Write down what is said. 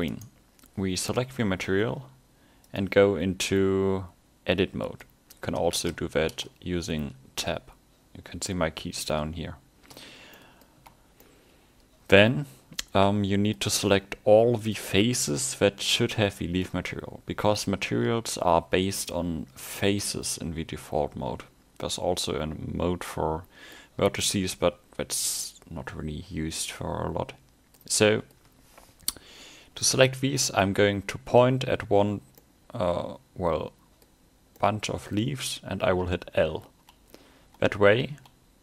screen. We select the material and go into edit mode. You can also do that using tab. You can see my keys down here. Then you need to select all the faces that should have the leaf material, because materials are based on faces in the default mode. There's also a mode for vertices, but that's not really used for a lot. So to select these, I'm going to point at one bunch of leaves, and I will hit L. That way